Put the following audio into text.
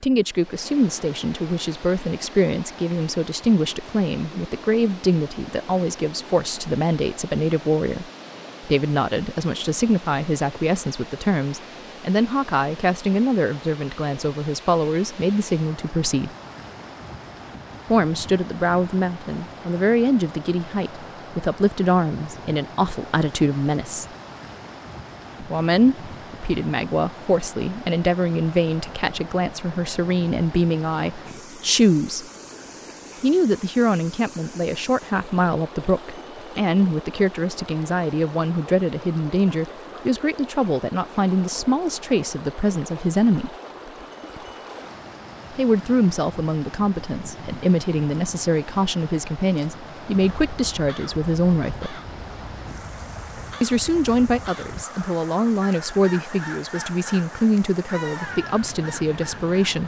Chingachgook assumed the station to which his birth and experience gave him so distinguished a claim, with the grave dignity that always gives force to the mandates of a native warrior. David nodded, as much to signify his acquiescence with the terms, and then Hawkeye, casting another observant glance over his followers, made the signal to proceed. Orm stood at the brow of the mountain, on the very edge of the giddy height, with uplifted arms, in an awful attitude of menace. "Woman," repeated Magua, hoarsely, and endeavoring in vain to catch a glance from her serene and beaming eye, "choose." He knew that the Huron encampment lay a short half-mile up the brook, and, with the characteristic anxiety of one who dreaded a hidden danger, he was greatly troubled at not finding the smallest trace of the presence of his enemy. Heyward threw himself among the combatants, and, imitating the necessary caution of his companions, he made quick discharges with his own rifle. These were soon joined by others, until a long line of swarthy figures was to be seen clinging to the cover with the obstinacy of desperation,